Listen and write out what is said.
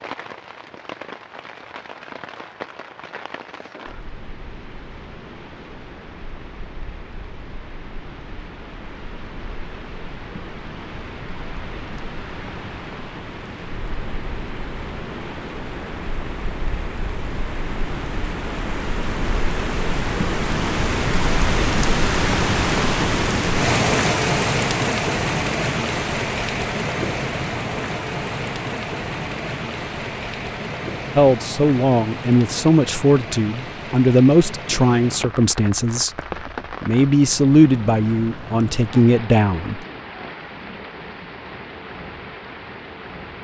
Held so long and with so much fortitude under the most trying circumstances may be saluted by you on taking it down.